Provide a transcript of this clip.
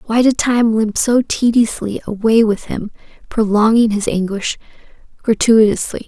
Why did time limp so tediously away with him, prolonging his anguish gratuitously?